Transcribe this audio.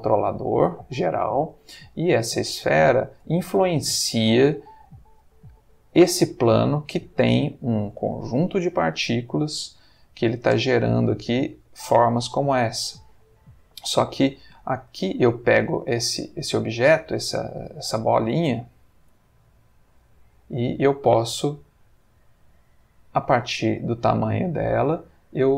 controlador geral, e essa esfera influencia esse plano que tem um conjunto de partículas que ele está gerando aqui formas como essa. Só que aqui eu pego esse objeto, essa bolinha, e eu posso, a partir do tamanho dela, eu